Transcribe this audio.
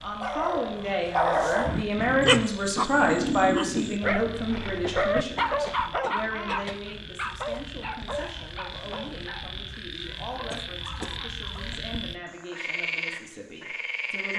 On the following day, however, the Americans were surprised by receiving a note from the British commissioners, wherein they made the substantial concession of omitting from the treaty all reference to the fisheries and the navigation of the Mississippi.